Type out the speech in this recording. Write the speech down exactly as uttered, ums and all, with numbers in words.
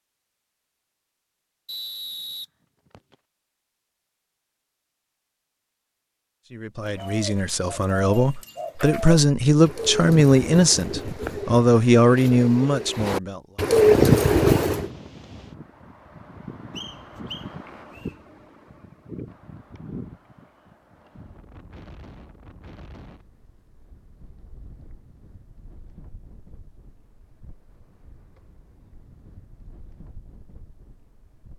She replied, raising herself on her elbow, but at present he looked charmingly innocent, although he already knew much more about love.